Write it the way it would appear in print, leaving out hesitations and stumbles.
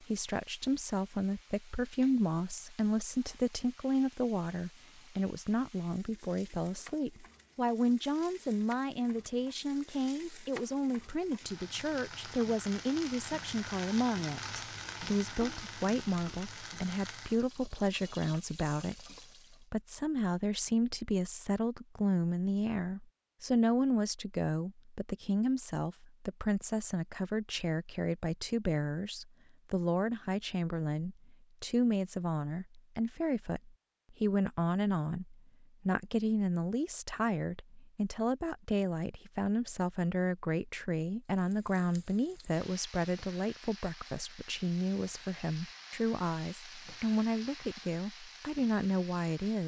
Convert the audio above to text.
He stretched himself on the thick perfumed moss, and listened to the tinkling of the water, and it was not long before he fell asleep. Why, when John's and my invitation came, it was only printed to the church. There wasn't any reception card on it. It was built of white marble, and had beautiful pleasure grounds about it, but somehow there seemed to be a settled gloom in the air. So no one was to go but the king himself, the princess in a covered chair carried by 2 bearers, the Lord High Chamberlain, 2 maids of honor, and Fairyfoot. He went on, not getting in the least tired, until about daylight he found himself under a great tree, and on the ground beneath it was spread a delightful breakfast which he knew was for him. True Eyes, and when I look at you, I do not know why it is,